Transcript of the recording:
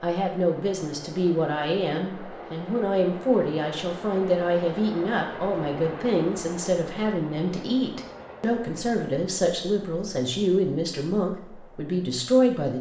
I have no business to be what I am, and when I am 40 I shall find that I have eaten up all my good things instead of having them to eat. No Conservatives, such Liberals as you and Mr. Monk, would be destroyed by the